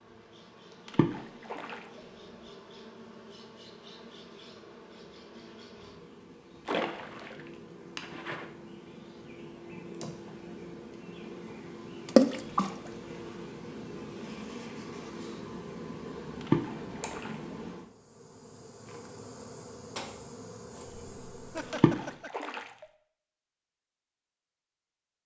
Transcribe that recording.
(no speech)